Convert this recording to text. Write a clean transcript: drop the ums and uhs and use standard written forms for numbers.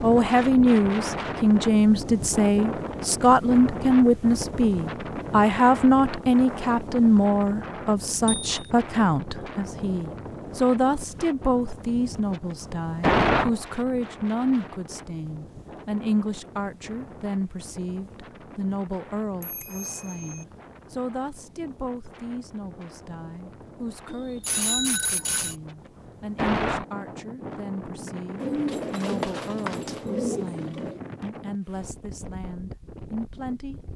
O heavy news, King James did say, Scotland can witness be. I have not any captain more of such account as he. So thus did both these nobles die, whose courage none could stain. An English archer then perceived, the noble Earl was slain. So thus did both these nobles die, whose courage none could stain. An English archer then perceived, the noble Earl was slain. And bless this land in plenty